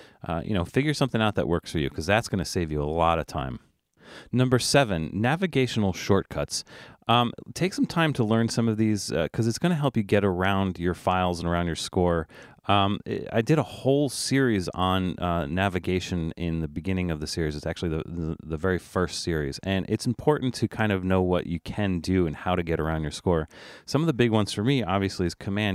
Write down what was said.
figure something out that works for you, because that's going to save you a lot of time. Number 7, navigational shortcuts. Take some time to learn some of these because it's going to help you get around your files and around your score. I did a whole series on navigation in the beginning of the series. It's actually the very first series, and it's important to kind of know what you can do and how to get around your score. Some of the big ones for me, obviously, is Command